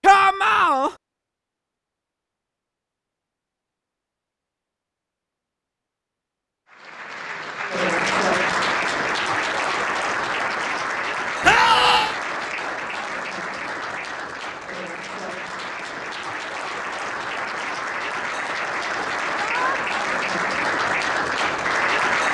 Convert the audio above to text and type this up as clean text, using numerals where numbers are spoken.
Come on!